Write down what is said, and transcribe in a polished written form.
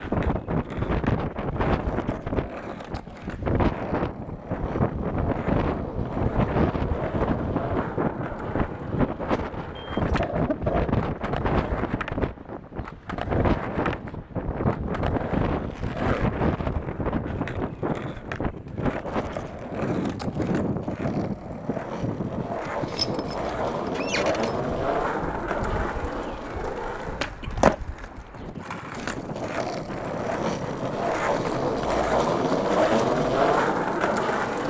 (no speech)